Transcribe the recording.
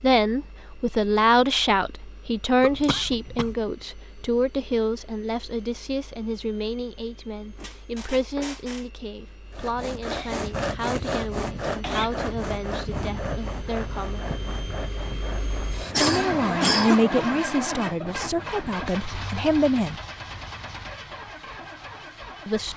Then, with a loud shout, he turned his sheep and goats toward the hills and left Odysseus and his remaining 8 men imprisoned in the cave, plotting and planning how to get away and how to avenge the death of their comrade. Form in a line and when they get nicely started, we'll circle about them and hem them in.